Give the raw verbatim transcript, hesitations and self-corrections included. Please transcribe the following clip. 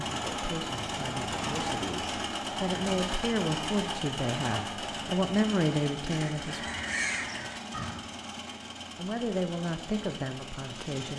by the adversities, that it may appear what fortitude they have, and what memory they retain of his, and whether they will not think of them upon occasion